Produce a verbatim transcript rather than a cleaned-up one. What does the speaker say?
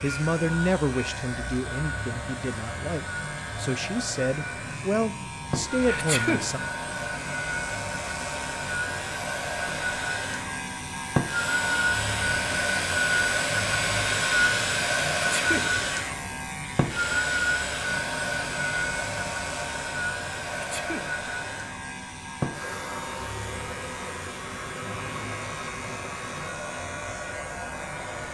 His mother never wished him to do anything he did not like, so she said, "Well, stay at home, my son."